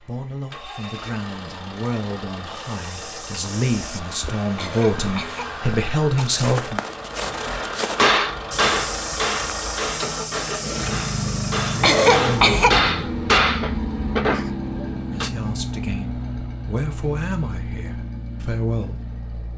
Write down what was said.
Borne aloft from the ground and whirled on high as a leaf in the storm of autumn, he beheld himself as he asked again, "Wherefore am I here? Farewell."